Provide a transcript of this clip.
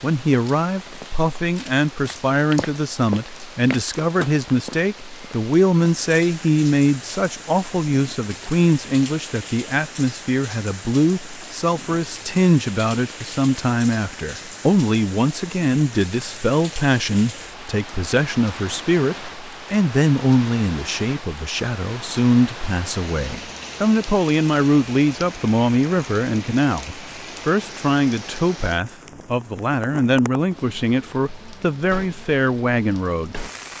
When he arrived, puffing and perspiring, to the summit, and discovered his mistake, the wheelmen say he made such awful use of the Queen's English that the atmosphere had a blue, sulphurous tinge about it for some time after. Only once again did this fell passion take possession of her spirit, and then only in the shape of a shadow, soon to pass away. From Napoleon my route leads up the Maumee River and Canal, first trying the towpath of the latter, and then relinquishing it for the very fair wagon road.